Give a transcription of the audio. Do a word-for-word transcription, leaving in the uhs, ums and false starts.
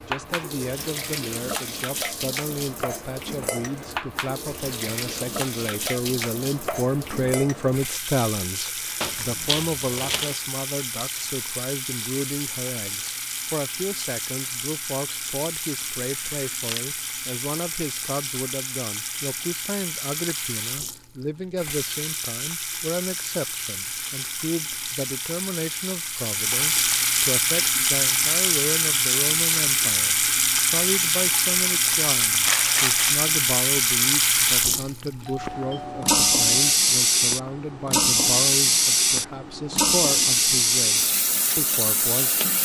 Just at the edge of the mirror, it dropped suddenly into a patch of weeds to flap up again a second later with a limp form trailing from its talons. The form of a luckless mother duck surprised in brooding her eggs. For a few seconds, Blue Fox pawed his prey playfully, as one of his cubs would have done. Locusta and Agrippina, living at the same time, were an exception, and proved the determination of Providence to affect the entire ruin of the Roman Empire, sullied by so many crimes. A snug burrow beneath the stunted bush growth of the plains was surrounded by the burrows of perhaps a score of his race. Blue Fox was,